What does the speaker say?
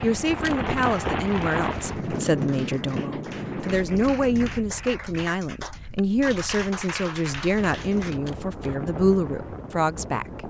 "You're safer in the palace than anywhere else," said the major domo, "for there's no way you can escape from the island, and here the servants and soldiers dare not injure you for fear of the Boolaroo, Frog's back."